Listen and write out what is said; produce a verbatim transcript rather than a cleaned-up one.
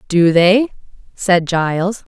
"Do they?" said Giles.